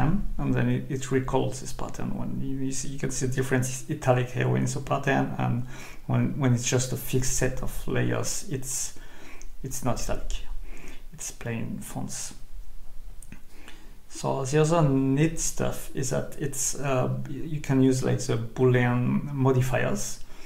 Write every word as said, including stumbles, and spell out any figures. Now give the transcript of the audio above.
and then it, it recalls this pattern. When you, you, see, you can see the difference is italic here when it's a pattern, and when, when it's just a fixed set of layers, it's it's not italic, it's plain fonts. So the other neat stuff is that it's uh, you can use like the Boolean modifiers.